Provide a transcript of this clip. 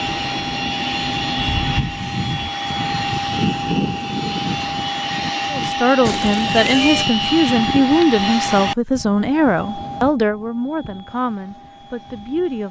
It startled him that in his confusion he wounded himself with his own arrow. Elder were more than common, but the beauty of